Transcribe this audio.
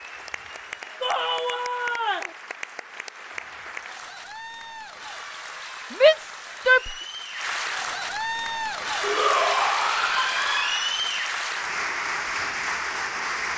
Boa!